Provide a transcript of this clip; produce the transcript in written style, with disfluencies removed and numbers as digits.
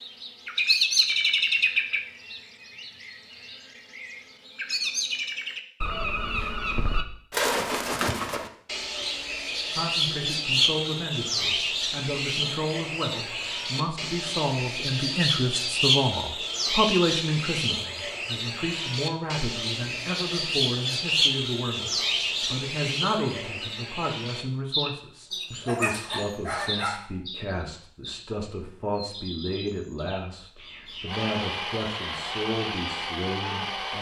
Concentrated control of industry and of the control of wealth must be solved in the interests of all. Population in Christendom has increased more rapidly than ever before in the history of the world, but it has not overtaken the progress in resources. Shall this flock of sense be cast, this dust of thoughts be laid at last, the man of flesh and soul be slain,